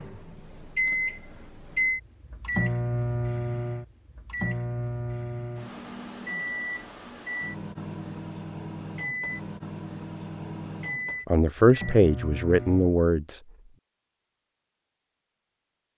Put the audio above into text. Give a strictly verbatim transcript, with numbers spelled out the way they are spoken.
On the first page was written the words,